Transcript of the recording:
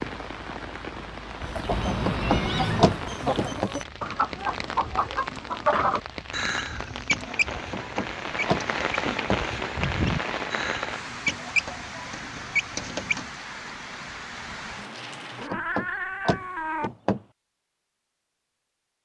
(no speech)